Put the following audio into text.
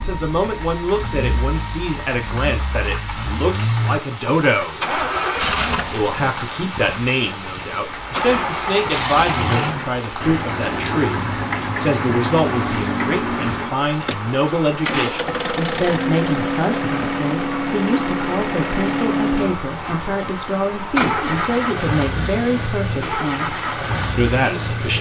It says the moment one looks at it, one sees at a glance that it looks like a dodo. It will have to keep that name, no doubt. It says the snake advises them to try the fruit of that tree. It says the result will be a great and fine and noble education. Instead of making a fuss about this, he used to call for pencil and paper and practice drawing feet until he could make very perfect lines. Sure, that is sufficient.